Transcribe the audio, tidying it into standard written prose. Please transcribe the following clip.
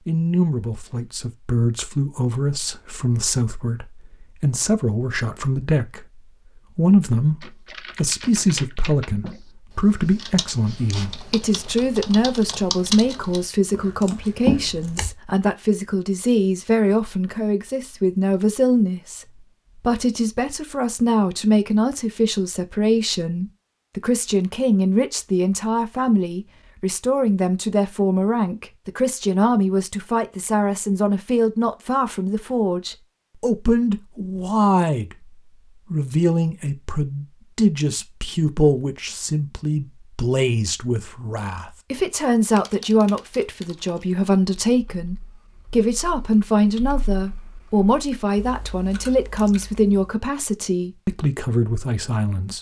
Innumerable flights of birds flew over us from the southward, and several were shot from the deck. One of them, a species of pelican, proved to be excellent eating. It is true that nervous troubles may cause physical complications, and that physical disease very often coexists with nervous illness. But it is better for us now to make an artificial separation. The Christian king enriched the entire family, restoring them to their former rank. The Christian army was to fight the Saracens on a field not far from the forge. Opened wide, revealing a prodigious pupil which simply blazed with wrath. If it turns out that you are not fit for the job you have undertaken, give it up and find another, or modify that one until it comes within your capacity. Thickly covered with ice islands.